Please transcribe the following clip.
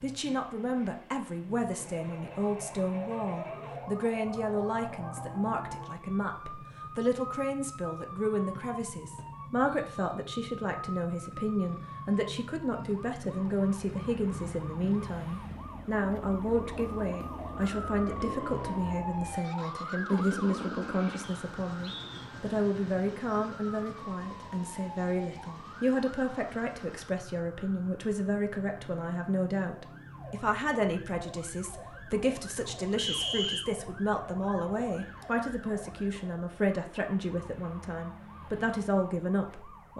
Did she not remember every weather stain on the old stone wall, the grey and yellow lichens that marked it like a map, the little cranesbill that grew in the crevices? Margaret felt that she should like to know his opinion, and that she could not do better than go and see the Higginses in the meantime. Now I won't give way. I shall find it difficult to behave in the same way to him with this miserable consciousness upon me, but I will be very calm and very quiet, and say very little. You had a perfect right to express your opinion, which was a very correct one, I have no doubt. If I had any prejudices, the gift of such delicious fruit as this would melt them all away. In spite of the persecution I'm afraid I threatened you with at one time, but that is all given up.